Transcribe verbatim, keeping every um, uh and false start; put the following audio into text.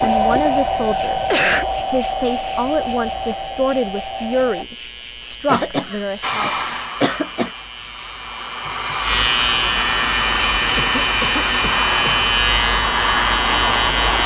and one of the soldiers, his face all at once distorted with fury, struck Virasthara.